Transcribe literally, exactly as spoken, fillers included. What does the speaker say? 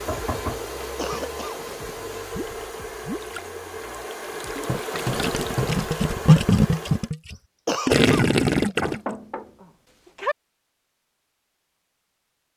(no speech)